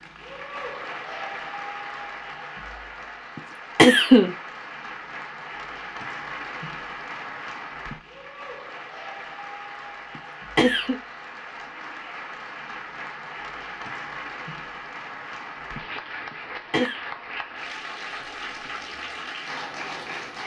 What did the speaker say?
(no speech)